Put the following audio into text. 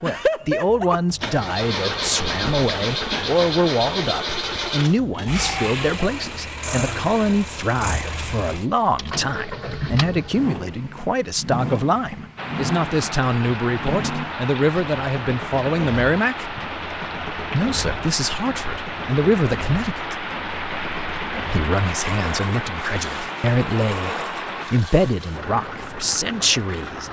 Well, the old ones died or swam away or were walled up, and new ones filled their places. And the colony thrived for a long time and had accumulated quite a stock of lime. Is not this town Newburyport, and the river that I have been following the Merrimack? No, sir, this is Hartford, and the river the Connecticut. He wrung his hands and looked incredulous. There it lay, embedded in the rock for centuries,